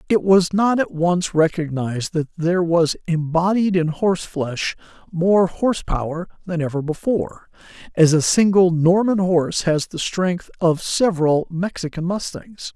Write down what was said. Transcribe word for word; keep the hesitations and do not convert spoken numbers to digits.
It was not at once recognized that there was embodied in horseflesh more horsepower than ever before, as a single Norman horse has the strength of several Mexican Mustangs.